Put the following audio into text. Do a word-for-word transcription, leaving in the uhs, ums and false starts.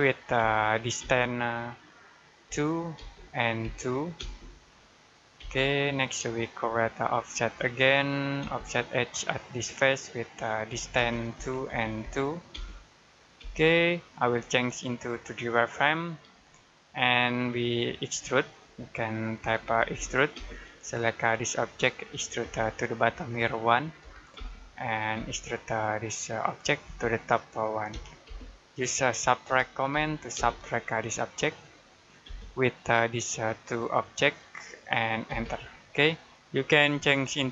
with uh, distance uh, two and two. Okay, next we correct the offset again, offset edge at this face with uh, distance two and two. Okay, I will change into two D wireframe and we extrude. You can type uh, extrude, select uh, this object, extrude uh, to the bottom here one, and extrude uh, this uh, object to the top uh, one. Use a subtract command to subtract uh, this object with uh, these uh, two objects and enter. Okay, you can change in